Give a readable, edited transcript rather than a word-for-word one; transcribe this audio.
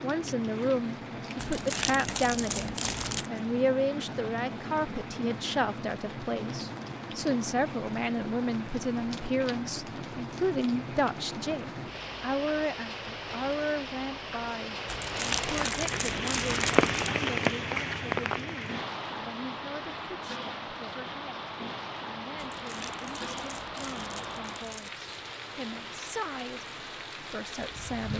Once in the room, he put the trap down again, and rearranged the rag carpet he had shoved out of place. Soon several men and women put in an appearance, including Dutch Jake. Hour after hour went by, and poor Dick was wondering what somebody after could mean, when he heard a footstep overhead, and then came the indistinct murmur of some voice. "Him inside!" burst out Sammy.